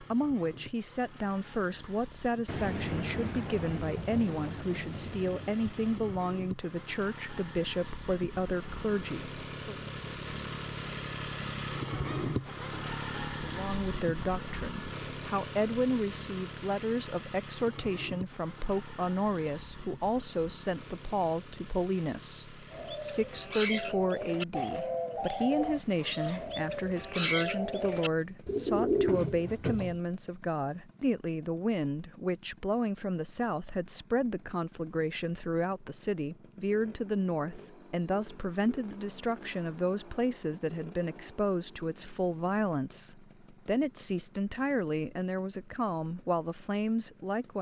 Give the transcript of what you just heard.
among which he set down first what satisfaction should be given by anyone who should steal anything belonging to the church, the bishop, or the other clergy, along with their doctrine. How Edwin received letters of exhortation from Pope Honorius, who also sent the pall to Paulinus, 634 AD. But he and his nation, after his conversion to the Lord, sought to obey the commandments of God. Immediately the wind, which, blowing from the south, had spread the conflagration throughout the city, veered to the north, and thus prevented the destruction of those places that had been exposed to its full violence. Then it ceased entirely, and there was a calm, while the flames likewise